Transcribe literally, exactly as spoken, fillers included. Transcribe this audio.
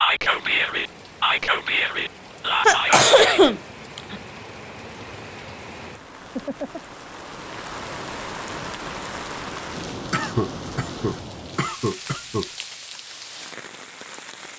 I can hear it. I can hear it. Last I heard it.